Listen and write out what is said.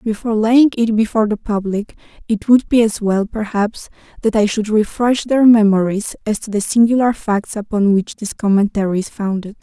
Before laying it before the public, it would be as well, perhaps, that I should refresh their memories as to the singular facts upon which this commentary is founded.